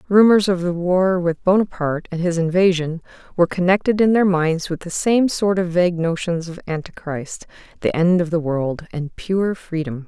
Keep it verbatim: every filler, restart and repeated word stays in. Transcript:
Rumors of the war with Bonaparte and his invasion were connected in their minds with the same sort of vague notions of Antichrist, the end of the world, and pure freedom.